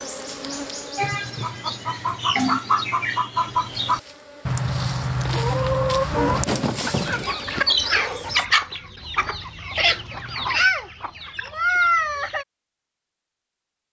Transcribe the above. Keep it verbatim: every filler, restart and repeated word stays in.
(no speech)